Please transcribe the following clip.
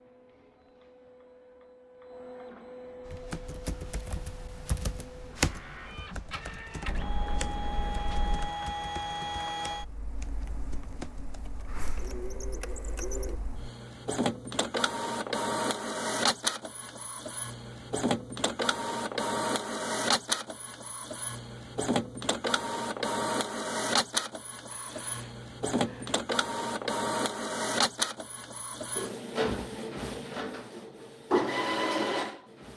(no speech)